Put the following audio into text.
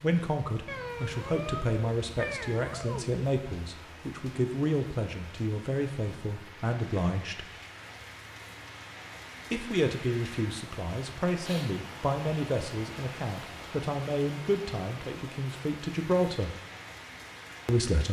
When conquered, I shall hope to pay my respects to your Excellency at Naples, which will give real pleasure to your very faithful and obliged. If we are to be refused supplies, pray send me by many vessels an account, that I may in good time take the King's fleet to Gibraltar. This letter